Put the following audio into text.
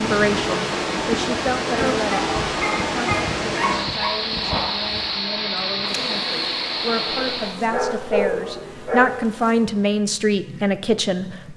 inspiration, but she felt that her letter, women all over the country, were a part of vast affairs, not confined to Main Street and a kitchen,